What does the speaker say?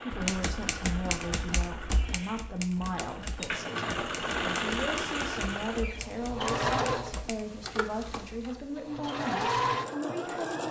People who attempt to mail are not the mild cases, but you will see some rather terrible sights. History of Archentry has been written by men, and the reader doesn't